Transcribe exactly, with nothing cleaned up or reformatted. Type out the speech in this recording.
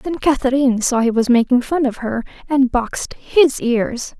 Then Catherine saw he was making fun of her and boxed his ears.